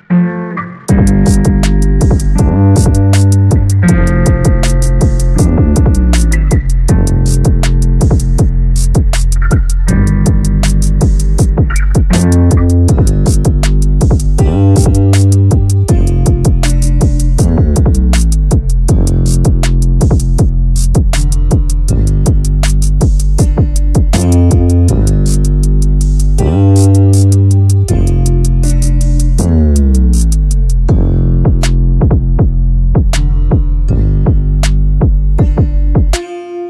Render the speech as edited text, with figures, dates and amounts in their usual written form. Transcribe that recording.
(no speech)